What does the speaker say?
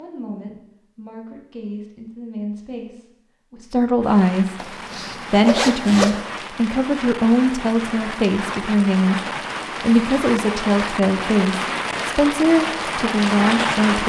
One moment, Margaret gazed into the man's face with startled eyes. Then she turned and covered her own telltale face with her hands, and because it was a telltale face, Spencer took a long